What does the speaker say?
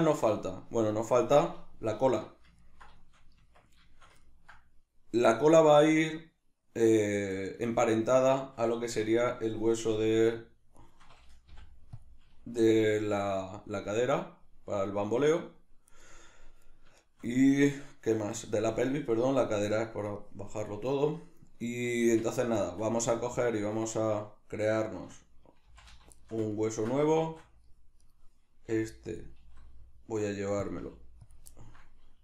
no falta. Bueno, no falta la cola. La cola va a ir emparentada a lo que sería el hueso de la cadera para el bamboleo. Y ¿qué más? De la pelvis, perdón, la cadera es para bajarlo todo. Y entonces nada, vamos a coger y vamos a crearnos un hueso nuevo. Este voy a llevármelo